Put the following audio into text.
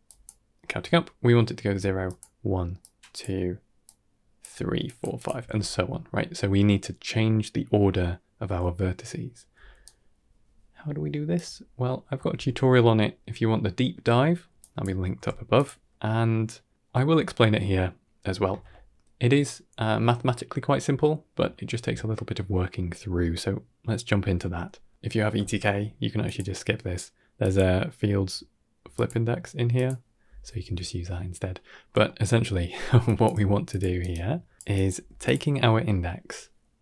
counting up, we want it to go 0, 1, 2, 3, 4, 5, and so on, right? So we need to change the order of our vertices. How do we do this? Well, I've got a tutorial on it if you want the deep dive. That'll be linked up above, and I will explain it here as well. It is mathematically quite simple, but it just takes a little bit of working through, so let's jump into that. If you have ETK, you can actually just skip this. There's a fields flip index in here, so you can just use that instead. But essentially, what we want to do here is taking our index